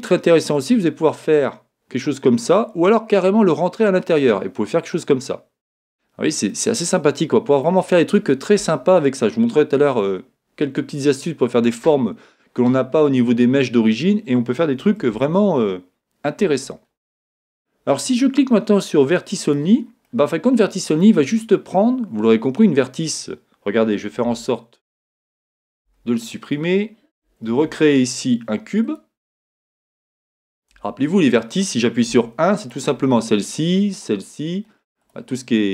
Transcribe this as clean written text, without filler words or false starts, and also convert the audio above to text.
Très intéressant aussi, vous allez pouvoir faire quelque chose comme ça, ou alors carrément le rentrer à l'intérieur, et vous pouvez faire quelque chose comme ça. Oui, c'est assez sympathique, on va pouvoir vraiment faire des trucs très sympas avec ça. Je vous montrerai tout à l'heure quelques petites astuces pour faire des formes que l'on n'a pas au niveau des mèches d'origine, et on peut faire des trucs vraiment intéressants. Alors si je clique maintenant sur Vertice Only, en fin de compte, Vertice Only va juste prendre, vous l'aurez compris, une vertice. Regardez, je vais faire en sorte de le supprimer, de recréer ici un cube. Rappelez-vous, les vertices, si j'appuie sur 1, c'est tout simplement celle-ci, celle-ci, tout ce qui est